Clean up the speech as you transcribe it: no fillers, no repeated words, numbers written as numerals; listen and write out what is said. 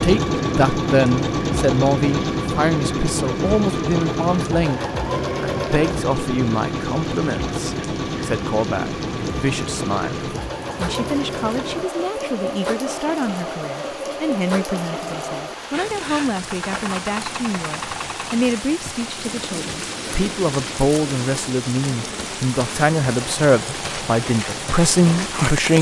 Take that then, said Mulvey, firing his pistol almost within arm's length. I beg to offer you my compliments, said Korvac with a vicious smile. When she finished college, she was naturally eager to start on her career, and Henry presented himself. When I got home last week after my dash to New York, I made a brief speech to the children. People of a bold and resolute mien, whom D'Artagnan had observed by dint of pressing, pushing,